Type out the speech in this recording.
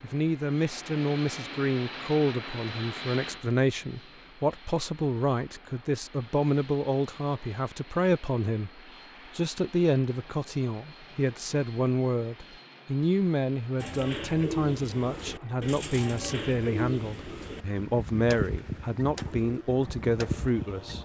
If neither Mr. nor Mrs. Green called upon him for an explanation, what possible right could this abominable old harpy have to prey upon him? Just at the end of a cotillon he had said one word. He knew men who had done 10 times as much and had not been as severely handled. Him of Mary had not been altogether fruitless.